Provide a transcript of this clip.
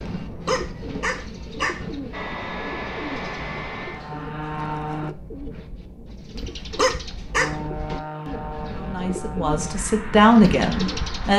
How nice it was to sit down again.